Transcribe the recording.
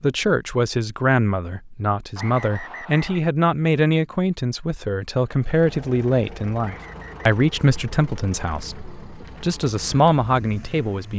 The church was his grandmother, not his mother, and he had not made any acquaintance with her till comparatively late in life. I reached Mr. Templeton's house just as a small mahogany table was being